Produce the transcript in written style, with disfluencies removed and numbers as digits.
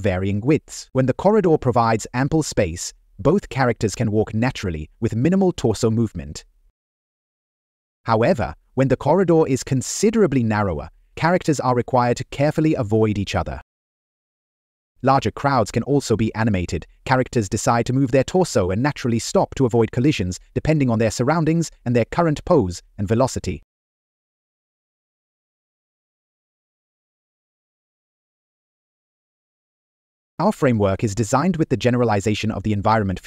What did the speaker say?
varying widths. When the corridor provides ample space, both characters can walk naturally with minimal torso movement. However, when the corridor is considerably narrower, characters are required to carefully avoid each other. Larger crowds can also be animated. Characters decide to move their torso and naturally stop to avoid collisions depending on their surroundings and their current pose and velocity. Our framework is designed with the generalization of the environment